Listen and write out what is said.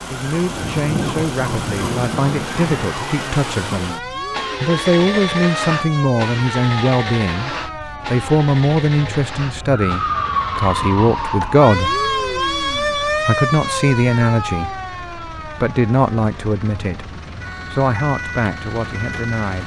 His moods change so rapidly that I find it difficult to keep touch of them. And as they always mean something more than his own well-being, they form a more than interesting study, because he walked with God. I could not see the analogy, but did not like to admit it, so I harked back to what he had denied.